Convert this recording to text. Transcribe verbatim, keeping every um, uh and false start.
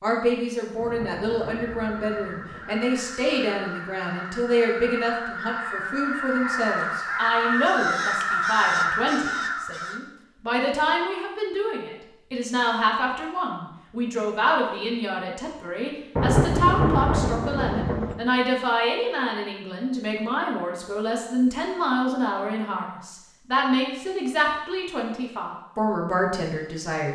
Our babies are born in that little underground bedroom, and they stay down in the ground until they are big enough to hunt for food for themselves. I know it must be five and twenty, said he. By the time we have been doing it, it is now half after one. We drove out of the inn-yard at Tetbury as the town clock struck eleven, and I defy any man in England to make my horse go less than ten miles an hour in harness. That makes it exactly twenty-five. Former bartender desired